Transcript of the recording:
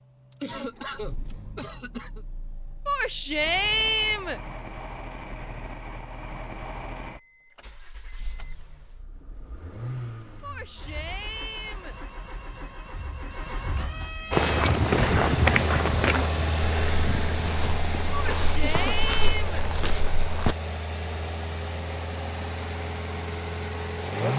For shame! For shame! For shame!